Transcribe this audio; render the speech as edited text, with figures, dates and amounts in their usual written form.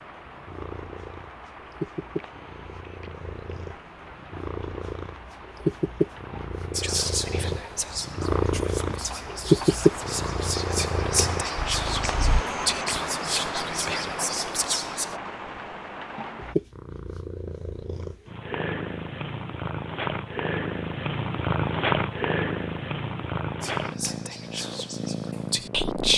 H.